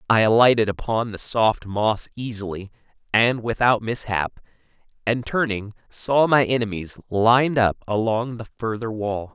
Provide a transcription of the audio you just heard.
I alighted upon the soft moss easily and without mishap, and turning, saw my enemies lined up along the further wall.